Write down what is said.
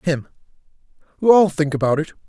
Him. We'll all think about it.